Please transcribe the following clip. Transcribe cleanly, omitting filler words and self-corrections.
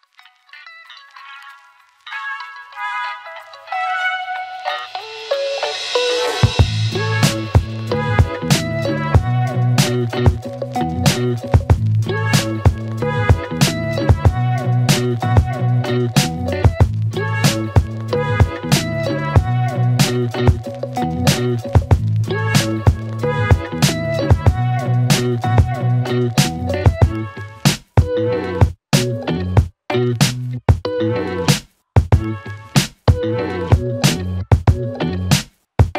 (no speech)